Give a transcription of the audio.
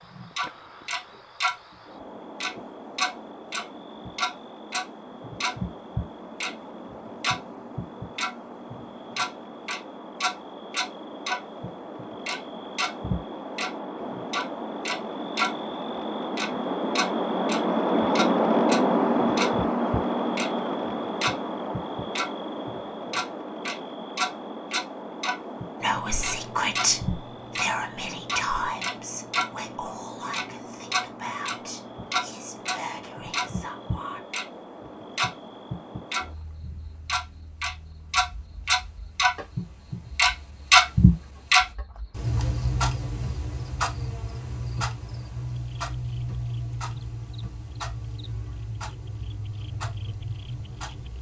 Know a secret? There are many times where all I can think about is murdering someone.